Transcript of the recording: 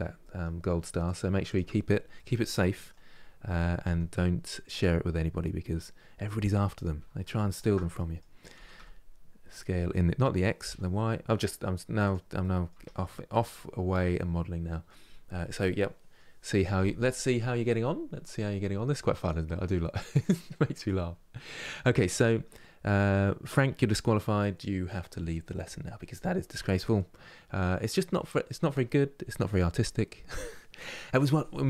that gold star, so make sure you keep it safe, and don't share it with anybody, because everybody's after them. They try and steal them from you. Scale in not the X, the Y. I'm now off away and modeling now. So yep. Let's see how you're getting on. Let's see how you're getting on. This is quite fun, isn't it? I do like it. Makes me laugh. Okay, so Frank, you're disqualified. You have to leave the lesson now, because that is disgraceful. It's just not very good. It's not very artistic. It was what